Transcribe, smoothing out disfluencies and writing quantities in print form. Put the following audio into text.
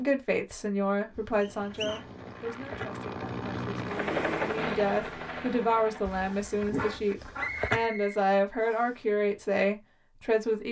Good faith, senor, replied Sancho. There's no trusting that death who devours the lamb as soon as the sheep, and, as I have heard our curate say, treads with